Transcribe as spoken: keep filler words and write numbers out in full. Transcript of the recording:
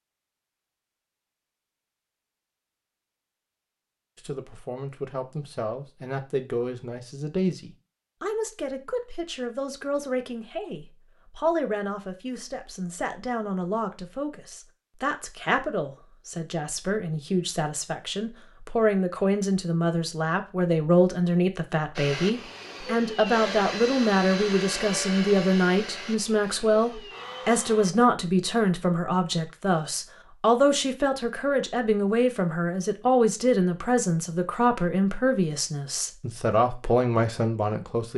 to the performance would help themselves, and that they'd go as nice as a daisy. I must get a good picture of those girls raking hay. Polly ran off a few steps and sat down on a log to focus. That's capital, said Jasper in huge satisfaction, pouring the coins into the mother's lap where they rolled underneath the fat baby. And about that little matter we were discussing the other night, Miss Maxwell? Esther was not to be turned from her object thus, although she felt her courage ebbing away from her as it always did in the presence of the Cropper imperviousness. And set off pulling my sunbonnet closely